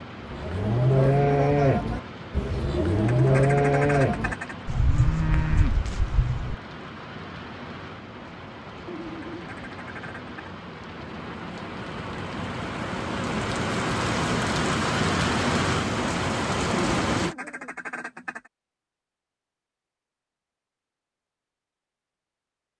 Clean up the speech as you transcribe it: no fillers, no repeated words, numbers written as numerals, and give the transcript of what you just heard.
(no speech)